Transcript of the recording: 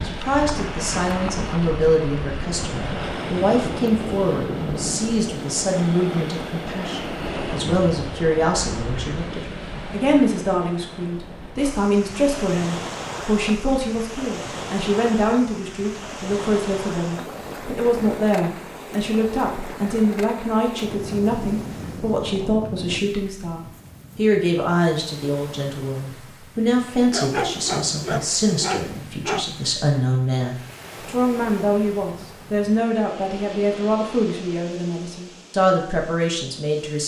Surprised at the silence and immobility of her customer, the wife came forward and was seized with a sudden movement of compassion, as well as of curiosity when she looked at her. Again Mrs. Darling screamed, this time in distress for him, for she thought he was killed, and she ran down into the street to look for his little gun. But it was not there, and she looked up, and in the black night she could see nothing but what she thought was a shooting star. Fear gave eyes to the old gentlewoman, who now fancied that she saw something sinister in the features of this unknown man. Strong man though he was, there is no doubt that he had behaved rather foolishly over the medicine. Saw the preparations made to receive